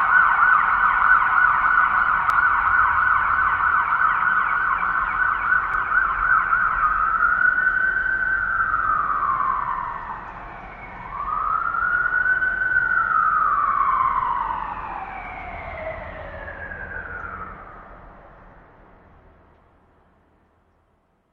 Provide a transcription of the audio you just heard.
(no speech)